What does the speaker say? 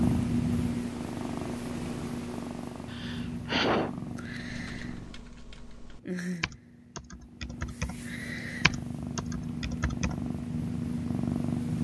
(no speech)